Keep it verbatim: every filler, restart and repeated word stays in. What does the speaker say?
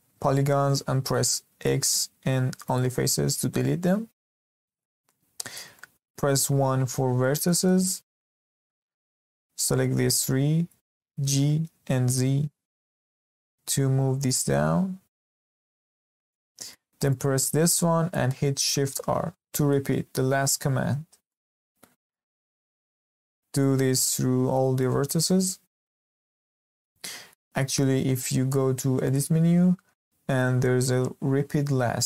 polygons and press X and only faces to delete them. Press one for vertices. Select these three, G and Z, to move this down. Then press this one and hit Shift R to repeat the last command. Do this through all the vertices. Actually, if you go to Edit menu and there's a repeat last,